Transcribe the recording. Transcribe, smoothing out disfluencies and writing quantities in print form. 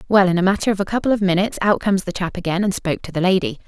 Well, in a matter of a couple of minutes, out comes the chap again and spoke to the lady.